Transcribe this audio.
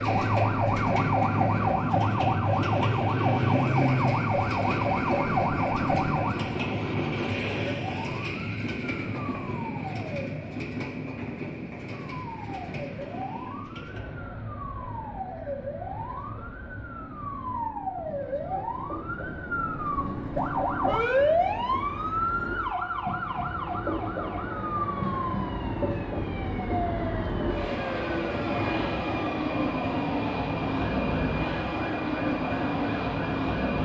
(no speech)